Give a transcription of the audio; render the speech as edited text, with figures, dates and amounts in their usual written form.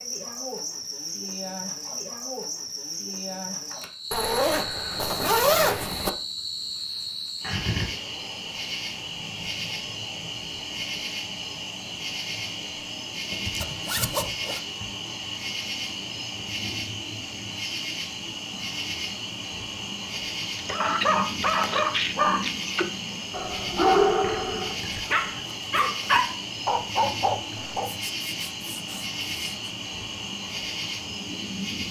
(no speech)